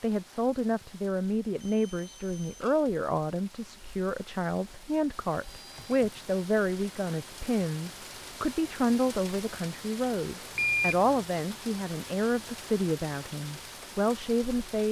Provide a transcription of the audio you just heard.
They had sold enough to their immediate neighbors during the earlier autumn to secure a child's hand-cart, which, though very weak on its pins, could be trundled over the country road. At all events, he had an air of the city about him. Well-shaven face,